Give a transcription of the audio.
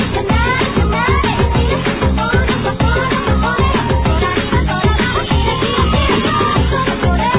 (no speech)